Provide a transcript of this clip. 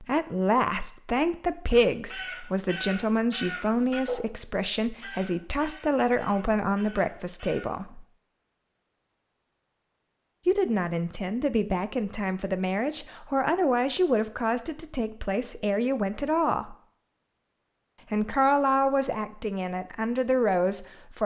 "At last, thank the pigs," was the gentleman's euphonious expression as he tossed the letter open on the breakfast table. "You did not intend to be back in time for the marriage, or otherwise you would have caused it to take place ere you went at all." And Carlyle was acting in it under the rose, for